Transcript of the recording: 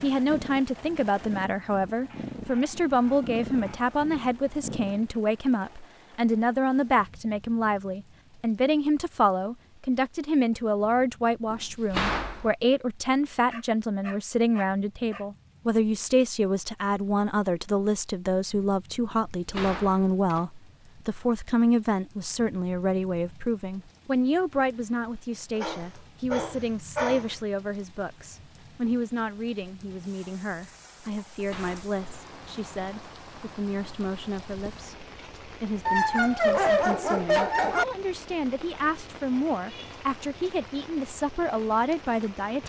He had no time to think about the matter, however, for Mr. Bumble gave him a tap on the head with his cane to wake him up, and another on the back to make him lively, and bidding him to follow, conducted him into a large whitewashed room, where 8 or 10 fat gentlemen were sitting round a table. Whether Eustacia was to add one other to the list of those who loved too hotly to love long and well, the forthcoming event was certainly a ready way of proving. When Eobright was not with Eustacia, he was sitting slavishly over his books. When he was not reading, he was meeting her. "I have feared my bliss," she said, with the merest motion of her lips. "It has been too intense and consuming." I understand that he asked for more after he had eaten the supper allotted by the dietary